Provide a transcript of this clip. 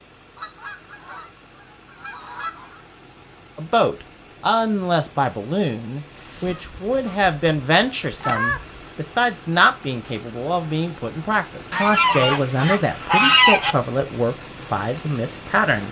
A boat, unless by balloon, which would have been venturesome, besides not being capable of being put in practice. Tosh J was under that pretty silk coverlet worked by the Miss Pattern.